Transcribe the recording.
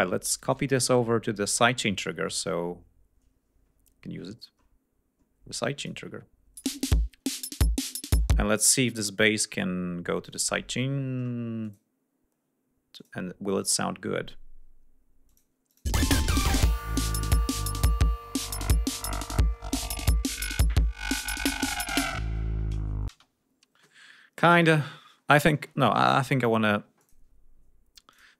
Let's copy this over to the sidechain trigger so you can use it. The sidechain trigger. And let's see if this bass can go to the sidechain. And will it sound good? Kinda. I think I want to